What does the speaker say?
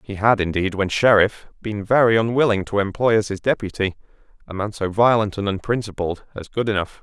He had indeed, when sheriff, been very unwilling to employ as his deputy a man so violent and unprincipled as Goodenough.